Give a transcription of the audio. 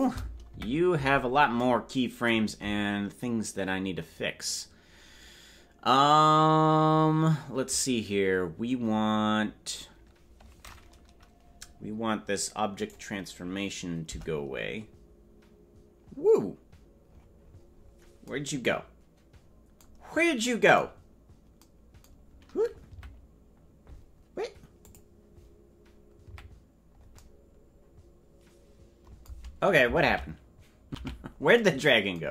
you have a lot more keyframes and things that I need to fix. Let's see here. We want this object transformation to go away. Woo! Where'd you go? Where'd you go? Wait. Okay, what happened? Where'd the dragon go?